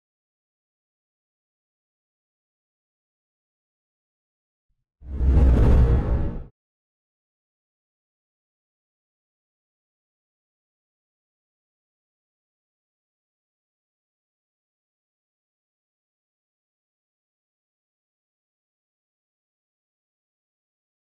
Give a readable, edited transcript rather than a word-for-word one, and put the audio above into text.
(no speech)